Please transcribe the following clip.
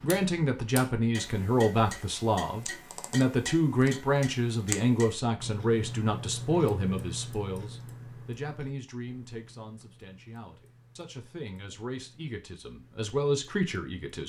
Granting that the Japanese can hurl back the Slav, and that the two great branches of the Anglo-Saxon race do not despoil him of his spoils, the Japanese dream takes on substantiality. Such a thing as race egotism, as well as creature egotism.